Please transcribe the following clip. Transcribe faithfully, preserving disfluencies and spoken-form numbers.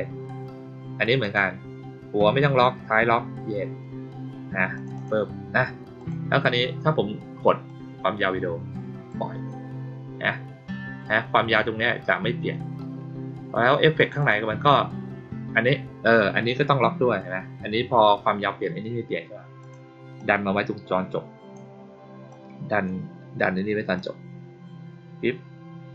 อันนี้เหมือนกันหัวไม่ต้องล็อกท้ายล็อกเย็นนะเพิ่มนะแล้วคราวนี้ถ้าผมกดความยาววิดีโอปล่อยนะนะความยาวตรงนี้จะไม่เปลี่ยนแล้วเอฟเฟกต์ข้างในมันก็อันนี้เอออันนี้ก็ต้องล็อกด้วยนะอันนี้พอความยาวเปลี่ยนอันนี้ไม่เปลี่ยนก็ดันมาไว้ตรงจอจบดันดันอันนี้ไว้ตอนจบปิ๊บ